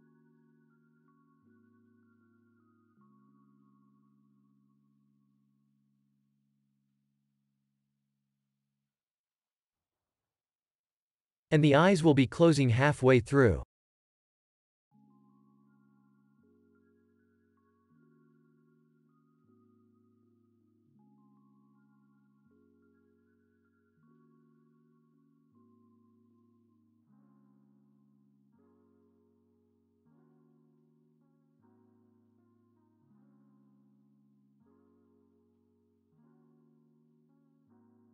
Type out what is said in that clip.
And the eyes will be closing halfway through.